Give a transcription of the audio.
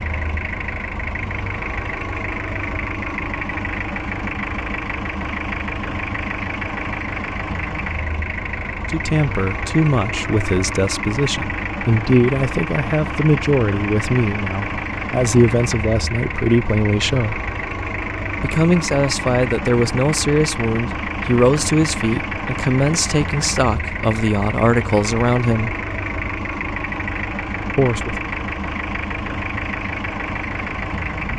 To tamper too much with his disposition. Indeed, I think I have the majority with me now, as the events of last night pretty plainly show. Becoming satisfied that there was no serious wound, he rose to his feet and commenced taking stock of the odd articles around him. Horse with